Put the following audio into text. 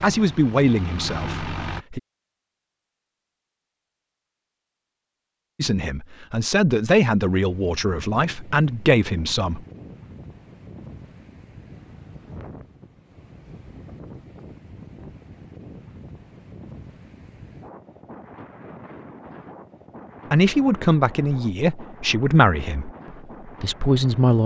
As he was bewailing himself, he poisoned him and said that they had the real water of life and gave him some. And if he would come back in a year, she would marry him. This poisons my life.